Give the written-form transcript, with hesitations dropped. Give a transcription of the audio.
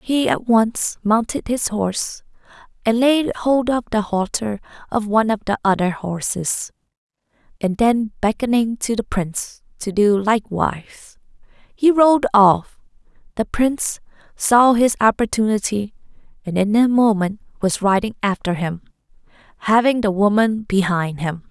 He at once mounted his horse, and laid hold of the halter of one of the other horses. And then beckoning to the prince to do likewise, he rode off. The prince saw his opportunity, and in a moment was riding after him, having the woman behind him.